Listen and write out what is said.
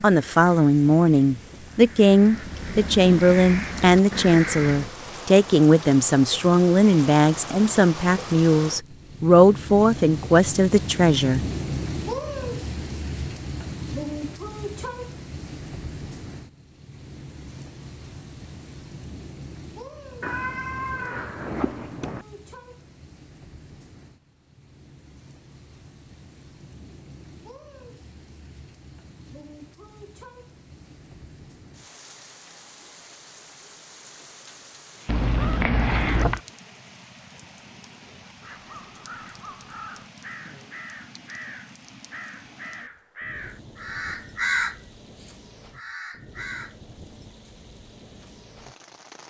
On the following morning, the king, the chamberlain, and the chancellor, taking with them some strong linen bags and some packed mules, rode forth in quest of the treasure.